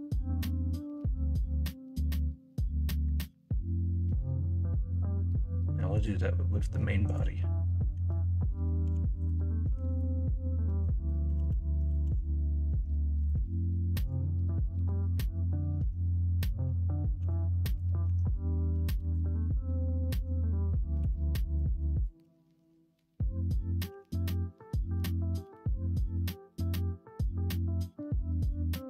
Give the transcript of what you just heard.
Now we'll do that with the main body.